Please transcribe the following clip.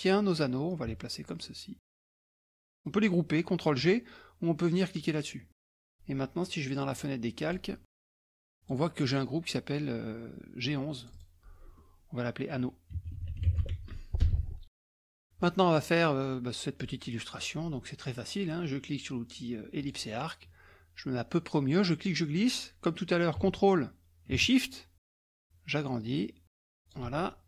Tiens, nos anneaux, on va les placer comme ceci. On peut les grouper, CTRL-G, ou on peut venir cliquer là-dessus. Et maintenant, si je vais dans la fenêtre des calques, on voit que j'ai un groupe qui s'appelle G11. On va l'appeler anneau. Maintenant, on va faire cette petite illustration, donc c'est très facile, hein. Je clique sur l'outil ellipse et arc, je me mets à peu près au mieux, je clique, je glisse, comme tout à l'heure, CTRL et SHIFT, j'agrandis, voilà,